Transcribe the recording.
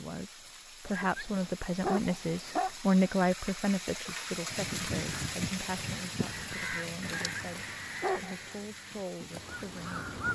was. Perhaps one of the peasant witnesses, or Nikolai Parfenovich's little secretary, had compassionately sought to put it away under his head, but his whole soul was quivering.